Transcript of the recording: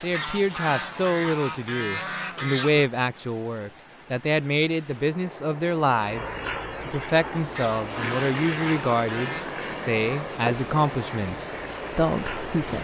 They appeared to have so little to do in the way of actual work that they had made it the business of their lives to perfect themselves in what are usually regarded, say, as accomplishments. "Dog," he said,